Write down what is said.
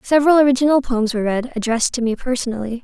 Several original poems were read, addressed to me personally.